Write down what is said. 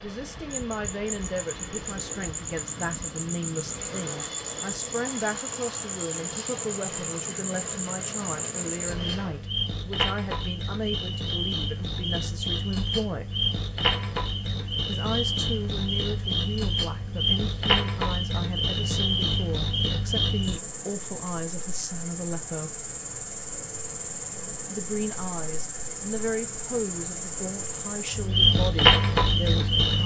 Desisting in my vain endeavour to pit my strength against that of the nameless thing, I sprang back across the room and took up the weapon which had been left in my charge earlier in the night, but which I had been unable to believe it would be necessary to employ. His eyes, too, were nearer to real black than any human eyes I had ever seen before, excepting the awful eyes of Hassan of Aleppo. In the green eyes, in the very pose of the gaunt, high-shouldered body, there was